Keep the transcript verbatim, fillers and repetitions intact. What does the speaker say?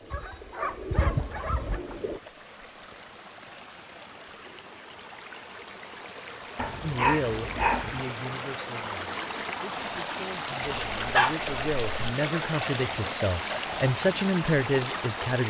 Will be a universal law. This is the same condition under which a will can never contradict itself, and such an imperative is categorical.